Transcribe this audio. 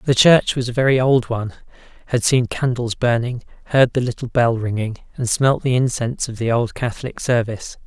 The church was a very old one, had seen candles burning, heard the little bell ringing, and smelt the incense of the old Catholic service.